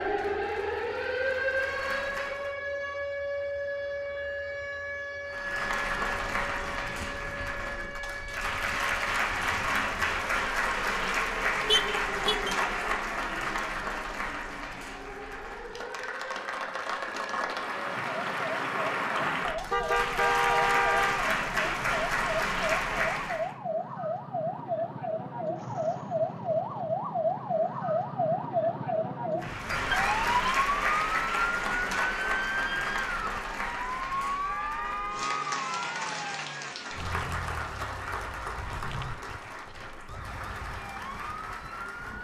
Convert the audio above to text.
(no speech)